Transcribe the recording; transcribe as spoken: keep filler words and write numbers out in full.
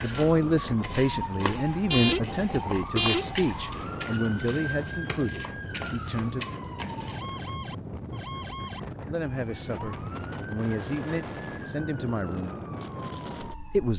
The boy listened patiently and even attentively to this speech, and when Billy had concluded, he turned to "Let him have his supper, and when he has eaten it, send him to my room." It was